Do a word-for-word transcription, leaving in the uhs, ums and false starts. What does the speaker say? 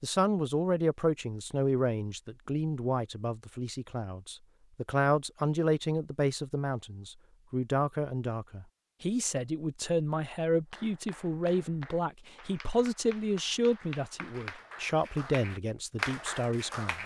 The sun was already approaching the snowy range that gleamed white above the fleecy clouds. The clouds, undulating at the base of the mountains, grew darker and darker. He said it would turn my hair a beautiful raven black. He positively assured me that it would. Sharply denned against the deep starry sky.